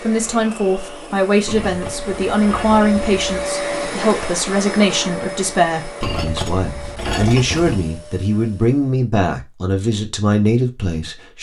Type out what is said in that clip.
From this time forth, I awaited events with the uninquiring patience, the helpless resignation of despair. Yes, why? And he assured me that he would bring me back on a visit to my native place